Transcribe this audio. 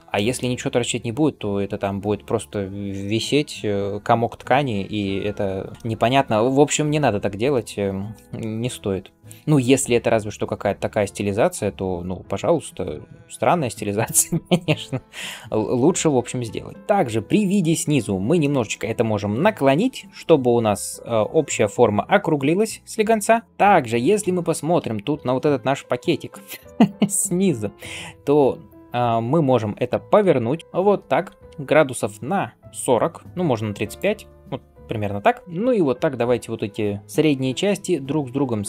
А если ничего торчать не будет, то это там будет просто висеть комок ткани, и это непонятно. В общем, не надо так делать, не стоит. Ну, если это разве что какая-то такая стилизация, то, ну, пожалуйста, странная стилизация, конечно. Лучше, в общем, сделать. Также при виде снизу мы немножечко это можем наклонить, чтобы у нас общая форма округлилась слегонца. Также, если мы посмотрим тут на вот этот наш пакетик снизу, то мы можем это повернуть вот так, градусов на 40, ну, можно на 35, вот примерно так. Ну и вот так давайте вот эти средние части друг с другом